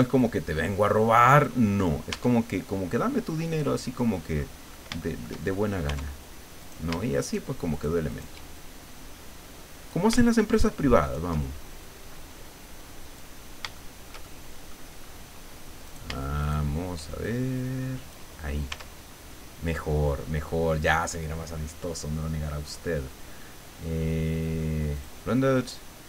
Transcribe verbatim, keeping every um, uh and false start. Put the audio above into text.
es como que te vengo a robar, no, es como que, como que dame tu dinero así como que de, de, de buena gana, ¿no? Y así pues como que duele menos. ¿Cómo hacen las empresas privadas? Vamos. Vamos a ver. Ahí. Mejor, mejor. Ya se mira más amistoso, no lo negará usted. Eh, Branded.